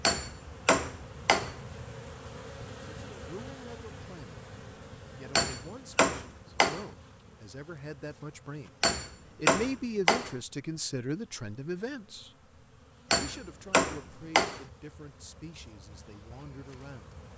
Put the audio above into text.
It's the ruin of a planet. Yet only one species alone has ever had that much rain. It may be of interest to consider the trend of events. We should have tried to appraise the different species as they wandered around.